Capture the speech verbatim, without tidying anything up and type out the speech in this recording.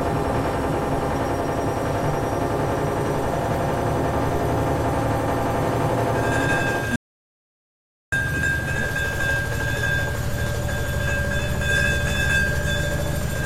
(no speech)